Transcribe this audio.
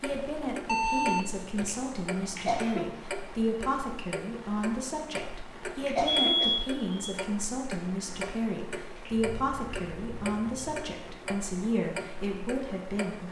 He had been at the pains of consulting Mr. Berry, the apothecary, on the subject. He had been at the pains of consulting Mr. Berry, the apothecary, on the subject. Once a year, it would have been